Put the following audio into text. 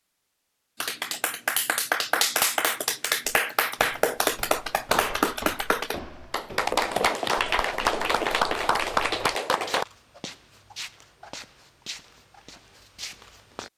(no speech)